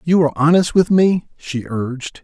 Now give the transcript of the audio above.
"You are honest with me?" she urged.